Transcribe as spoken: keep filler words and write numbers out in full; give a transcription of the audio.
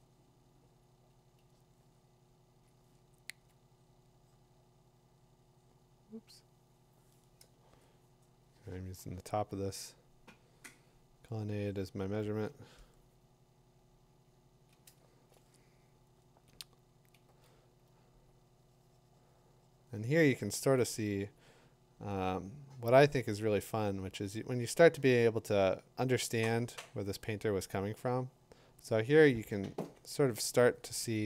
Oops. I'm using the top of this colonnade as my measurement. And here you can sort of see um, what I think is really fun, which is when you start to be able to understand where this painter was coming from. So here you can sort of start to see